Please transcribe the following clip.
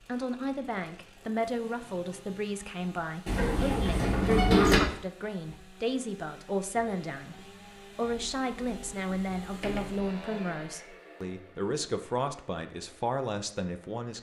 and on either bank the meadow ruffled as the breeze came by, opening through a tuft of green, daisy bud or celandine, or a shy glimpse now and then of the lovelorn primrose. The risk of frostbite is far less than if one is